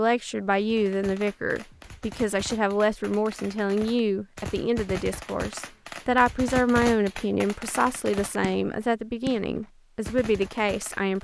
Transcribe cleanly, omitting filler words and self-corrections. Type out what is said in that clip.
lectured by you than the vicar, because I should have less remorse in telling you, at the end of the discourse, that I preserve my own opinion precisely the same as at the beginning, as would be the case, I am